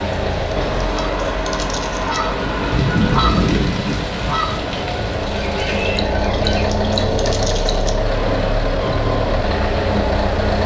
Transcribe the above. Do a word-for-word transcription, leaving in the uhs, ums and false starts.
(no speech)